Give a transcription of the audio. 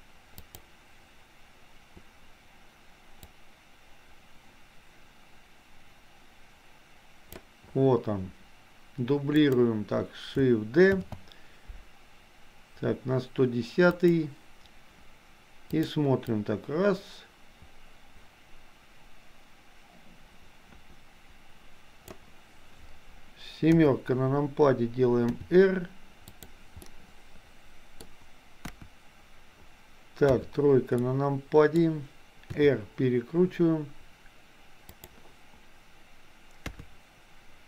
Вот он. Дублируем так, Shift-D. Так, на 110. И смотрим так, раз. Семерка на нампаде, делаем R. Так, тройка на нампаде, R перекручиваем.